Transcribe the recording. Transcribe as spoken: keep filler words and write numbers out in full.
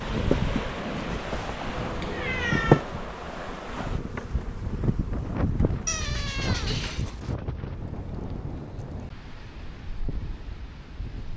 (no speech)